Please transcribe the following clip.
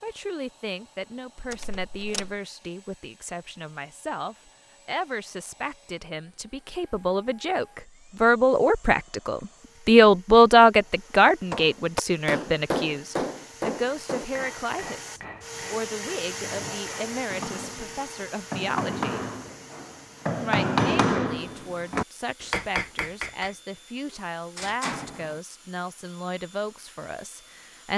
I truly think that no person at the university, with the exception of myself, ever suspected him to be capable of a joke, verbal or practical. The old bulldog at the garden gate would sooner have been accused, the ghost of Heraclitus, or the wig of the emeritus professor of theology. Right eagerly toward such specters as the futile last ghost Nelson Lloyd evokes for us,